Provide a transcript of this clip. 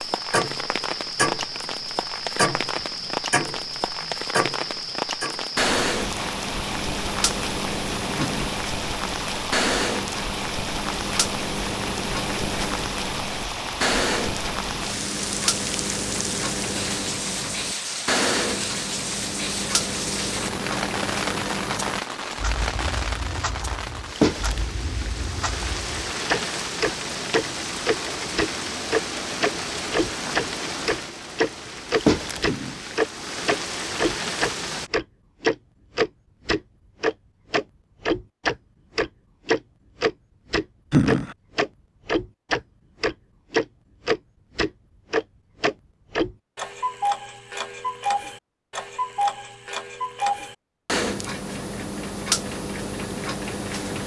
(no speech)